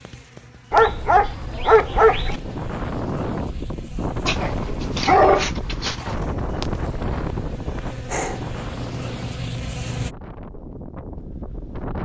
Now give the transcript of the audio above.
(no speech)